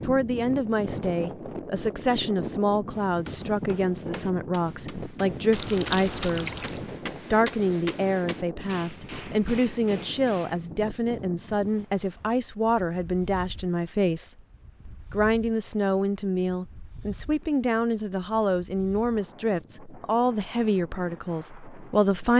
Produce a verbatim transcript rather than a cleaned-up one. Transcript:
Toward the end of my stay, a succession of small clouds struck against the summit rocks like drifting icebergs, darkening the air as they passed, and producing a chill as definite and sudden as if ice water had been dashed in my face, grinding the snow into meal, and sweeping down into the hollows in enormous drifts all the heavier particles, while the finer